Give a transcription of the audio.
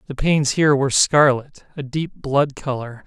The pains here were scarlet, a deep blood color.